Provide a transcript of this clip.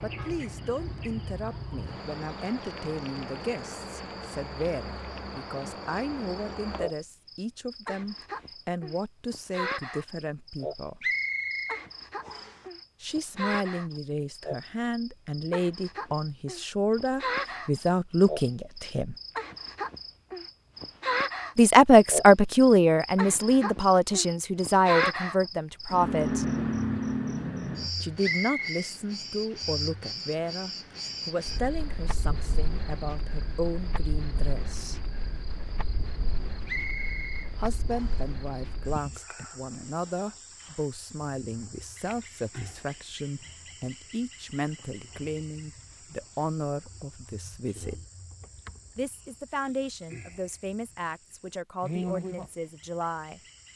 But please don't interrupt me when I'm entertaining the guests, said Vera, because I know what interests each of them and what to say to different people. She smilingly raised her hand and laid it on his shoulder without looking at him. These epochs are peculiar and mislead the politicians who desire to convert them to profit. She did not listen to or look at Vera, who was telling her something about her own green dress. Husband and wife glanced at one another, both smiling with self-satisfaction and each mentally claiming the honor of this visit. This is the foundation of those famous acts which are called the Ordinances of July.